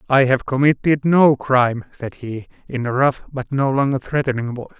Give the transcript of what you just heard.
"I have committed no crime," said he, in a rough but no longer threatening voice.